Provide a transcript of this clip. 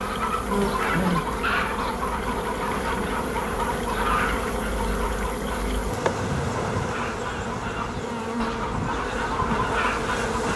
(no speech)